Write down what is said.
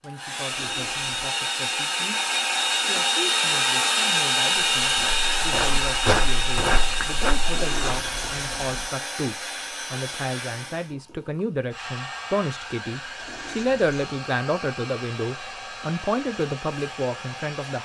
When she thought he was making himself successful, she accused him of destroying her digestion before he was 2 years old. The girl's foot was blocked and horsestruck too. When the child's anxieties took a new direction, astonished Kitty, she led her little granddaughter to the window and pointed to the public walk in front of the